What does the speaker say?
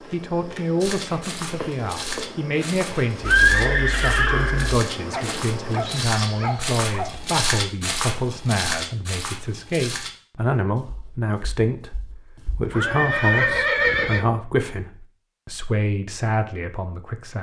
He taught me all the subtleties of the art. He made me acquainted with all the stratagems and dodges which the intelligent animal employs to baffle these subtle snares and make its escape. An animal, now extinct, which was half horse and half griffin, swayed sadly upon the quicksand.